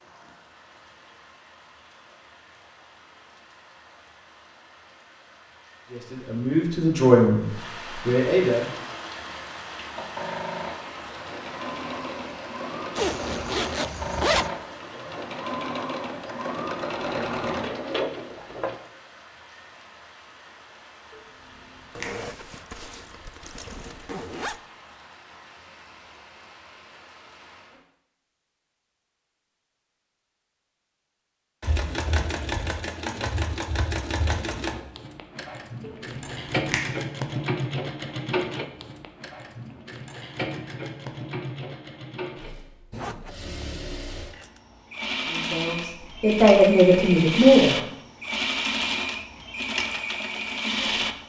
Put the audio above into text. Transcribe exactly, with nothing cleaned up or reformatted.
suggested a move to the drawing room, where Ada that they had never committed more.